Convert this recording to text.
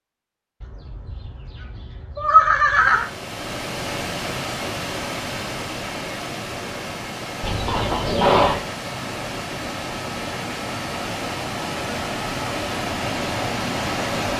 (no speech)